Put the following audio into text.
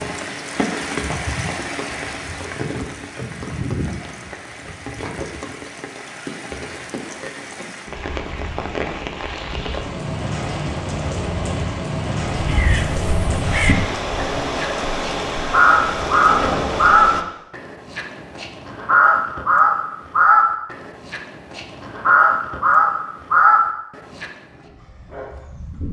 (no speech)